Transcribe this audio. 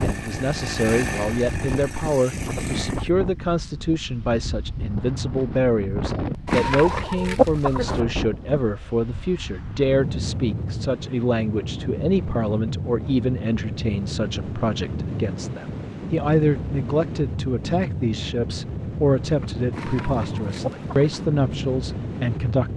It was necessary, while yet in their power, to secure the Constitution by such invincible barriers, that no king or minister should ever for the future dare to speak such a language to any parliament or even entertain such a project against them. He either neglected to attack these ships or attempted it preposterously, graced the nuptials, and conducted